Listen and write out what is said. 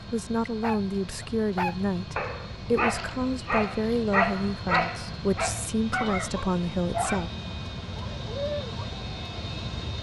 was not alone the obscurity of night. It was caused by very low-hanging clouds, which seemed to rest upon the hill itself.